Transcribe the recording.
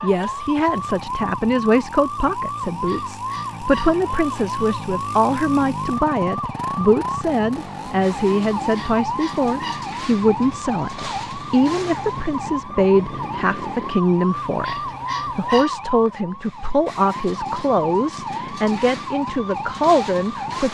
Yes, he had such a tap in his waistcoat pocket, said Boots. But when the princess wished with all her might to buy it, Boots said, as he had said twice before, he wouldn't sell it, even if the princess bade half the kingdom for it. The horse told him to pull off his clothes and get into the cauldron which